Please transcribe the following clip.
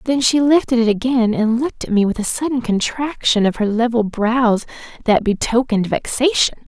Then she lifted it again and looked at me with a sudden contraction of her level brows that betokened vexation.